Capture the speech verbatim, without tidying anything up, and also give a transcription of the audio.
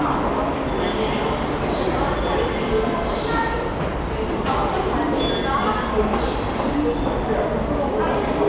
(no speech)